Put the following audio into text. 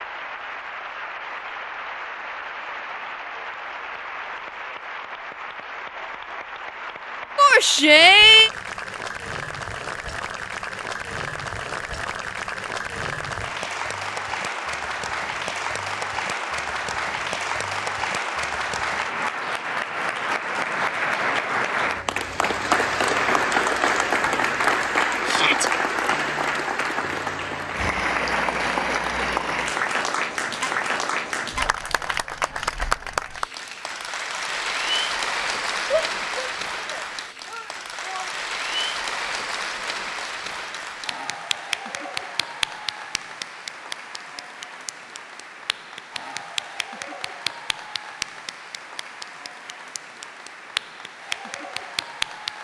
Shade.